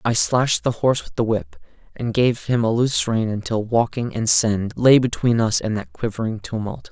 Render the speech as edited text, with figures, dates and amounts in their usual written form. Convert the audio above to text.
I slashed the horse with the whip, and gave him a loose rein until walking and Send lay between us and that quivering tumult.